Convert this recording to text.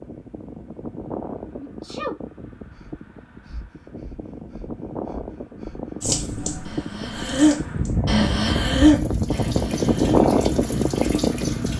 Shoo!